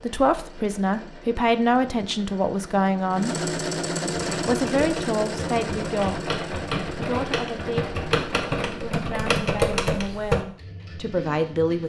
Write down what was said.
The 12th prisoner, who paid no attention to what was going on, was a very tall, stately girl, daughter of a thief who had found his baby in a well. To provide Billy with